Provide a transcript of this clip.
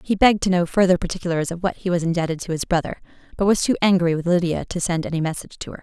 He begged to know further particulars of what he was indebted to his brother, but was too angry with Lydia to send any message to her.